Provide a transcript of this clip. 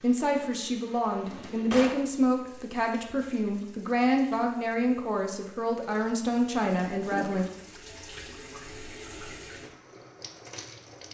In Cypher's she belonged. In the bacon smoke, the cabbage perfume, the grand Wagnerian chorus of hurled ironstone china and rattling.